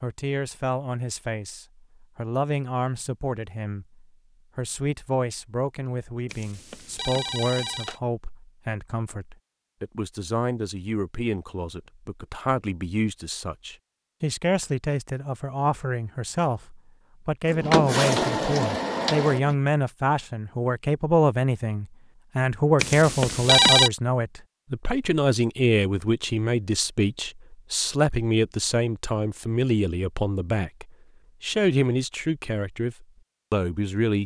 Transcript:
Her tears fell on his face. Her loving arms supported him. Her sweet voice, broken with weeping, spoke words of hope and comfort. It was designed as a European closet, but could hardly be used as such. She scarcely tasted of her offering herself, but gave it all away to the poor. They were young men of fashion who were capable of anything, and who were careful to let others know it. The patronizing air with which he made this speech, slapping me at the same time familiarly upon the back, showed him in his true character if Loeb was really